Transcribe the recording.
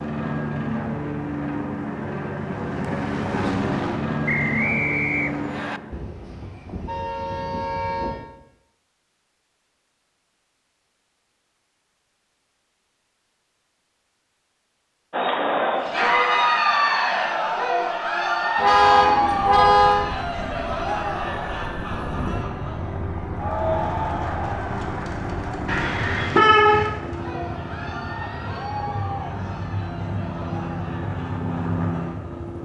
(no speech)